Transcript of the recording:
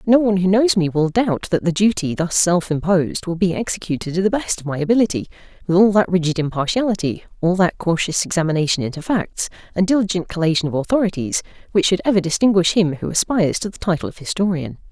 No one who knows me will doubt that the duty thus self-imposed will be executed to the best of my ability, with all that rigid impartiality, all that cautious examination into facts, and diligent collation of authorities, which should ever distinguish him who aspires to the title of historian.